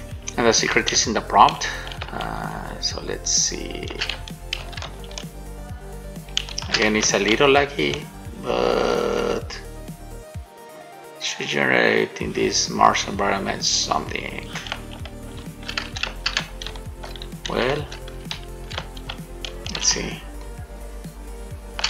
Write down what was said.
and the secret is in the prompt. So let's see. Again, it's a little laggy, but it should generate in this Mars environment something. Well, let's see.